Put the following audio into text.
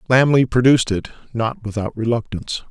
Lamley produced it, not without reluctance.